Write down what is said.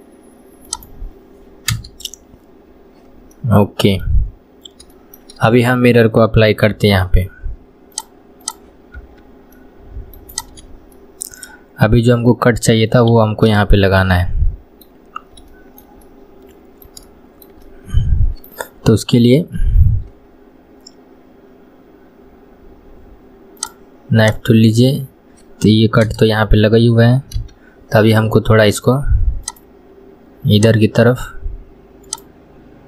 Okay, अभी हम mirror को अप्लाई करते हैं यहाँ पे। अभी जो हमको कट चाहिए था वो हमको यहाँ पे लगाना है, तो उसके लिए नाइफ टूल लीजिए। तो ये कट तो यहाँ पे लगा ही हुआ है, तभी हमको थोड़ा इसको इधर की तरफ